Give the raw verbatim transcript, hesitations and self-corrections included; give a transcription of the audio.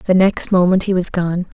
The next moment he was gone.